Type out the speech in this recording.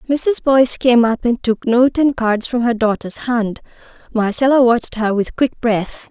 Mrs. Boyce came up and took note and cards from her daughter's hand. Marcella watched her with quick breath.